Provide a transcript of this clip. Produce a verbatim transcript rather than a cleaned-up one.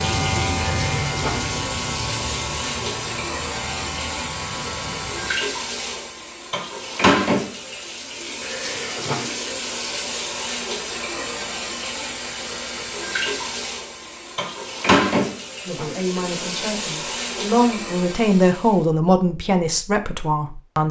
A minor concerto long will retain their hold on the modern pianist's repertoire.